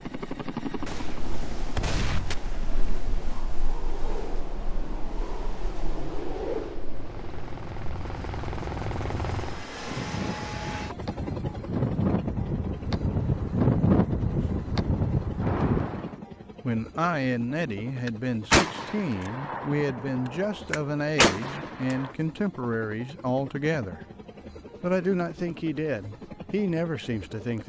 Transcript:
When I and Nettie had been 16, we had been just of an age and contemporaries altogether. But I do not think he did. He never seems to think